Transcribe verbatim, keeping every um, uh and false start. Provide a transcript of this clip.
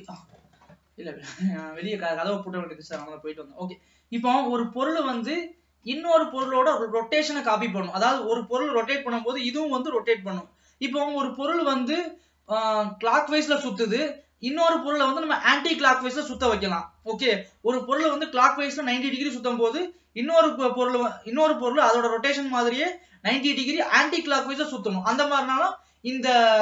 இல்லை வெளியே கதவை போட்டு வேண்டியது சார், அதனால போயிட்டு வந்தோம். ஓகே, இப்போ ஒரு பொருள் வந்து இன்னொரு பொருளோட ரொட்டேஷனை காப்பி பண்ணும். அதாவது ஒரு பொருள் ரொட்டேட் பண்ணும்போது இதுவும் வந்து ரொட்டேட் பண்ணும். இப்போ ஒரு பொருள் வந்து கிளாக் வைஸ்ல சுத்துது, இன்னொரு பொருளை வந்து நம்ம ஆன்டி கிளாக் வைஸ்ல சுத்த வைக்கலாம். ஓகே, ஒரு பொருளை வந்து கிளாக் வைஸ்ல நைன்டி டிகிரி சுத்தும் போது இன்னொரு பொருள் இன்னொரு பொருள் அதோட ரொட்டேஷன் மாதிரியே நைன்டி டிகிரி ஆன்டி கிளாக் வைஸ்ல சுத்தணும். அந்த மாதிரினாலும் இந்த